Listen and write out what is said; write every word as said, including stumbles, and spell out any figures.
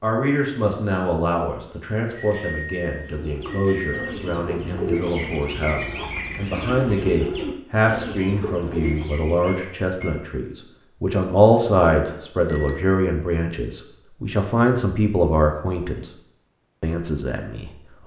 Our readers must now allow us to transport them again to the enclosure surrounding M. de Villefort's house, and behind the gate, half screened from view by the large chestnut trees, which on all sides spread their luxuriant branches, we shall find some people of our acquaintance. Glances at me.